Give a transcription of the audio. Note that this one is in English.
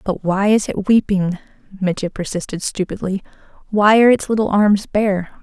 But why is it weeping? Mitya persisted stupidly. Why are its little arms bare?